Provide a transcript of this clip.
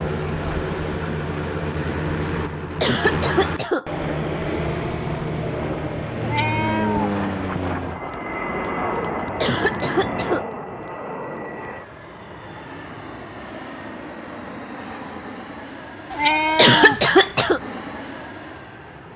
(no speech)